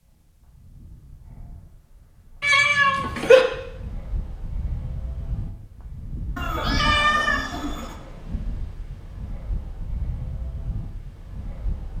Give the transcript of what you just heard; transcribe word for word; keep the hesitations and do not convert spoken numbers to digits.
(no speech)